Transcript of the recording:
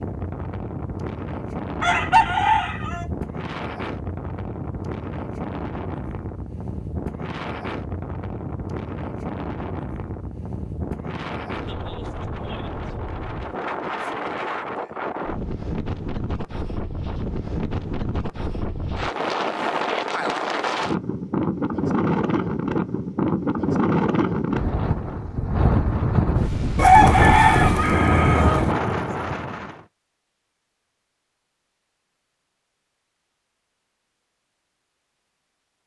(no speech)